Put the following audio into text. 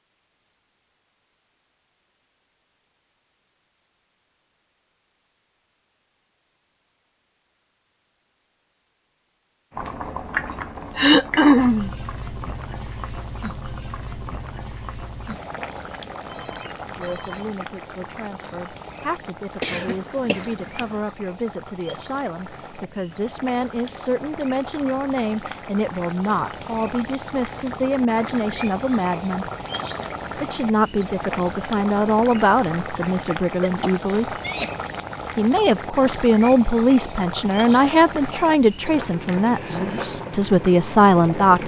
Of lunatics were transferred. Half the difficulty is going to be to cover up your visit to the asylum, because this man is certain to mention your name, and it will not all be dismissed as the imagination of a madman. It should not be difficult to find out all about him, said Mr. Briggerland easily. He may, of course, be an old police pensioner, and I have been trying to trace him from that source. This is with the asylum doc.